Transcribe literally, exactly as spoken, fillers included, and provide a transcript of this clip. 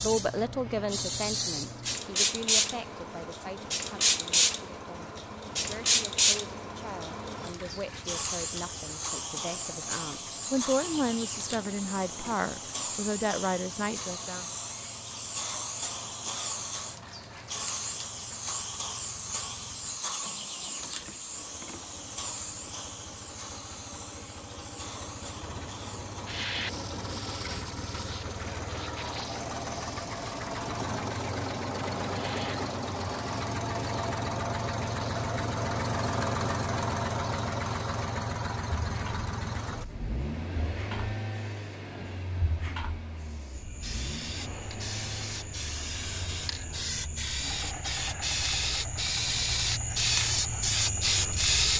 Though but little given to sentiment, he was really affected by the sight of the country in which he had been dirty as clay as a child, and of which he had heard nothing since the death of his aunt. When Thornton Lyne was discovered in Hyde Park with Odette Rider's nightdress down